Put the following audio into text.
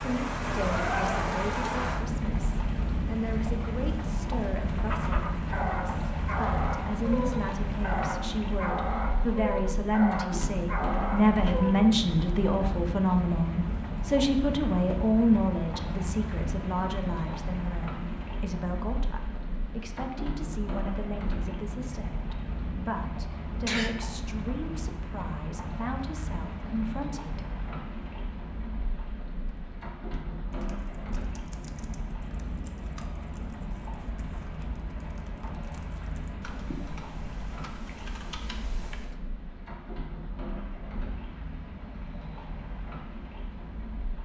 The next day was the day before Christmas, and there was a great stir and bustle in the palace. But, as in this latter case she would, for very solemnity's sake, never have mentioned the awful phenomenon, so she put away all knowledge of the secrets of larger lives than her own, Isabel got up, expecting to see one of the ladies of the sisterhood, but, to her extreme surprise, found herself confronted.